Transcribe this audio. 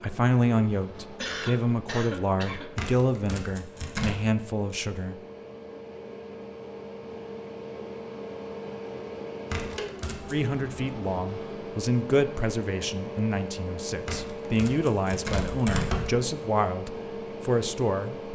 I finally unyoked, gave him a quart of lard, a gill of vinegar, and a handful of sugar. "300 feet long, was in good preservation in 1906, being utilized by the owner, Joseph Wilde, for a store